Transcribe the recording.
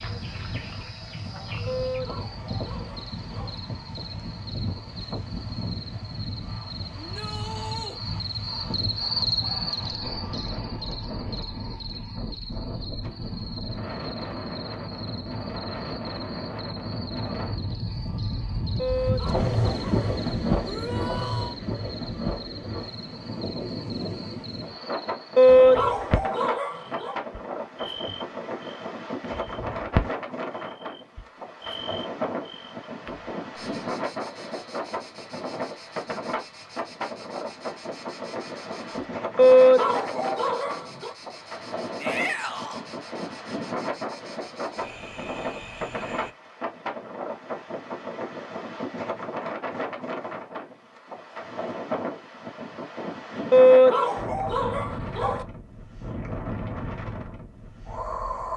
(no speech)